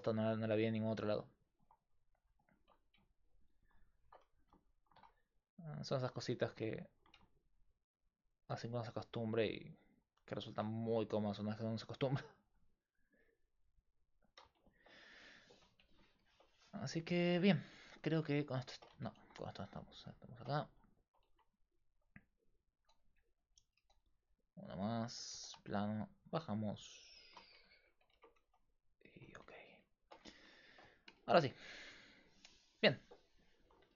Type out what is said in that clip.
Esto no la vi en ningún otro lado. Son esas cositas que hacen que uno se acostumbre y que resultan muy cómodas una vez que uno se acostumbra. Así que bien, creo que con esto... No, con esto estamos acá. Una más, plano, bajamos. Y ok. Ahora sí. Bien.